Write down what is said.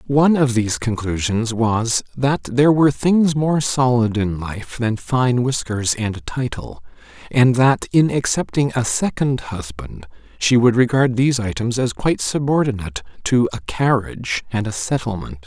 One of these conclusions was that there were things more solid in life than fine whiskers and a title, and that in accepting a second husband, she would regard these items as quite subordinate to a carriage and a settlement.